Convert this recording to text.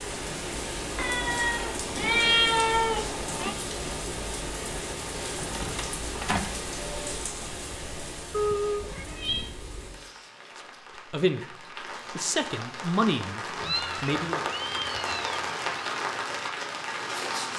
Of income. The second, money. Maybe